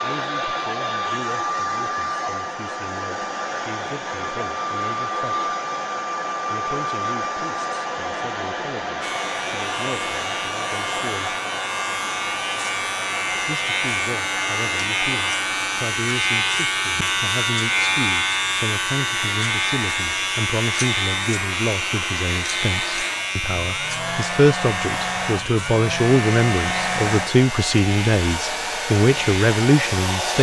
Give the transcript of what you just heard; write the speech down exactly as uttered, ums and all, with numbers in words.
Lazy patrol and U S positions on the T C N note gave good control and naval threat, and appointing new priests to the federal colleges made military without their school. This decree was, however, refused by the recent Christians for having excused some account of his imbecility and promising to make good his loss at his own expense. In power, his first object was to abolish all remembrance of the two preceding days in which a revolutionary state